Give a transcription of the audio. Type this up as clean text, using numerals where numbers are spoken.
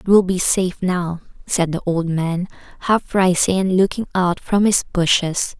"We'll be safe now," said the old man, half rising and looking out from his bushes.